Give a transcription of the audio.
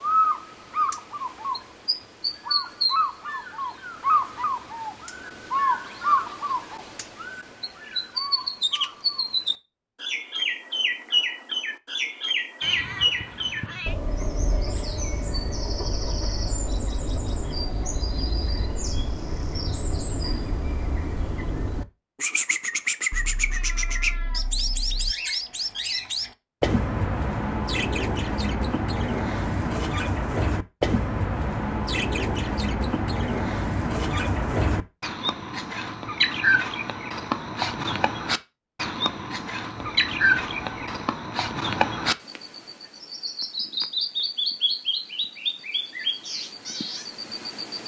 (no speech)